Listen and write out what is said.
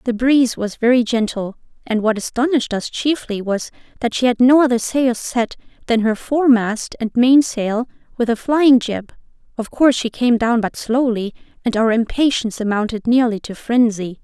The breeze was very gentle, and what astonished us chiefly was that she had no other sails set than her foremast and mainsail with a flying jib. Of course she came down but slowly, and our impatience amounted nearly to frenzy.